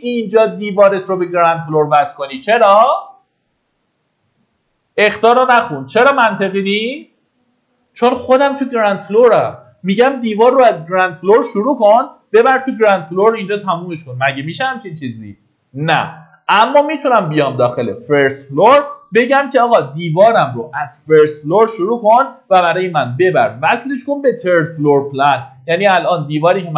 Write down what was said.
اینجا دیوارت رو به گراند فلور وصل کنی. چرا؟ اخطار رو نخون. چرا منطقی نیست؟ چون خودم تو گراند فلورم. میگم دیوار رو از گراند فلور شروع کن، ببر تو گراند فلور، اینجا تمومش کن. مگه میشه همچین چیزی؟ نه. اما میتونم بیام داخل فرست فلور بگم که آقا دیوارم رو از فرست فلور شروع کن و برای من ببر وصلش کن به ترد فلور پلان. یعنی الان دیواری که